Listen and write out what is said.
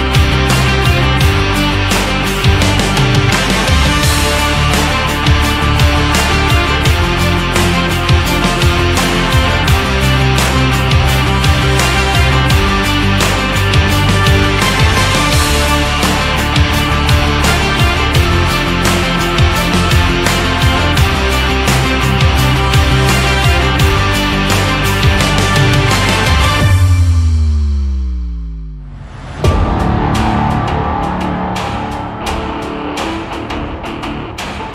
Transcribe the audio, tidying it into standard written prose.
(no speech)